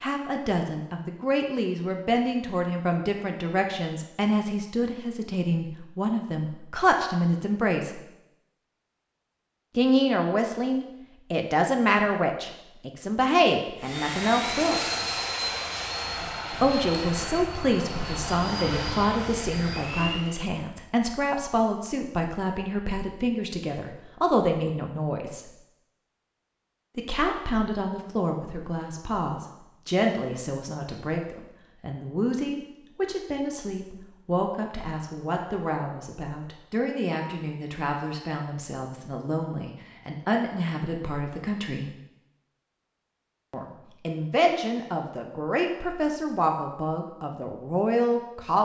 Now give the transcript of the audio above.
Half a dozen of the great leaves were bending toward him from different directions, and as he stood hesitating one of them clutched him in its embrace. "Singing or whistling, it doesn't matter which. Makes 'em behave, and nothing else will." Ojo was so pleased with the song that he applauded the singer by clapping his hands, and Scraps followed suit by clapping her padded fingers together, although they made no noise. The cat pounded on the floor with her glass paws, gently so as not to break them, and the Woozy, which had been asleep, woke up to ask what the row was about. During the afternoon the travelers found themselves in a lonely and uninhabited part of the country. "Invention of the great Professor Wogglebug of the Royal College."